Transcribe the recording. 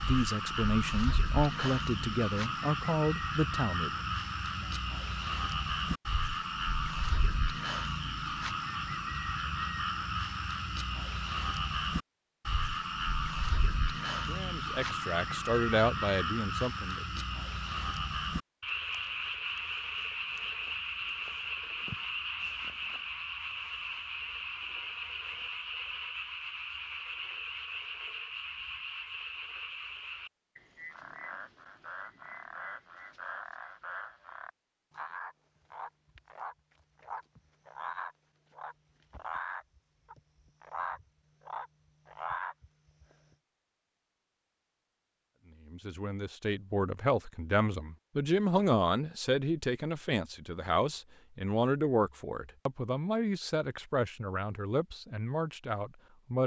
These explanations, all collected together, are called the Talmud. Graham's extract started out by being something that is when the State Board of Health condemns him. But Jim hung on, said he'd taken a fancy to the house, and wanted to work for it. Up with a mighty set expression around her lips, and marched out,